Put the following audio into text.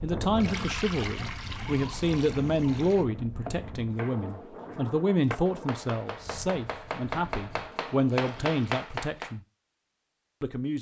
In the times of the chivalry, we have seen that the men gloried in protecting the women, and the women thought themselves safe and happy when they obtained that protection.